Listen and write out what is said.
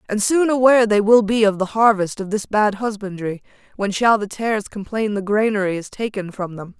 And soon aware they will be of the harvest of this bad husbandry, when shall the tares complain the granary is taken from them?